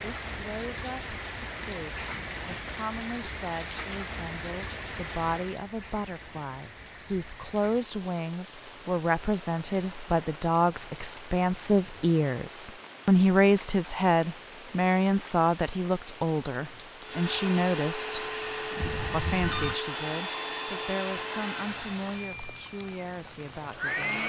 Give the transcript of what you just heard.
This rose-up fruit is commonly said to resemble the body of a butterfly, whose closed wings were represented by the dog's expansive ears. When he raised his head, Marion saw that he looked older, and she noticed, or fancied she did, that there was some unfamiliar peculiarity about his eyes.